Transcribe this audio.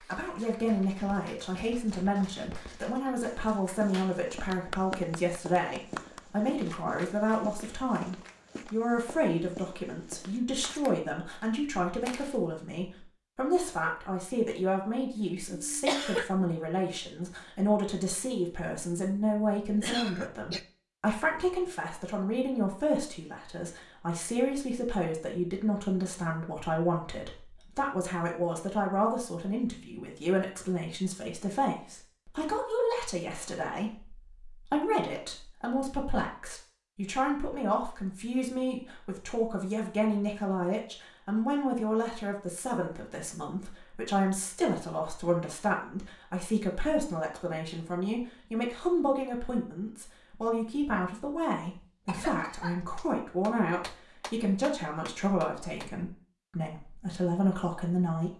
About Yevgeny Nikolaevich, I hasten to mention that when I was at Pavel Semyonovich Perepalkin's yesterday, I made inquiries without loss of time. You are afraid of documents, you destroy them, and you try to make a fool of me. From this fact, I see that you have made use of sacred family relations in order to deceive persons in no way concerned with them. I frankly confess that on reading your first 2 letters, I seriously supposed that you did not understand what I wanted. That was how it was that I rather sought an interview with you and explanations face to face. I got your letter yesterday. I read it and was perplexed. You try and put me off, confuse me with talk of Yevgeny Nikolaevich, and when with your letter of the 7th of this month, which I am still at a loss to understand, I seek a personal explanation from you, you make humbugging appointments while you keep out of the way. In fact, I am quite worn out. You can judge how much trouble I've taken. No, at 11 o'clock in the night.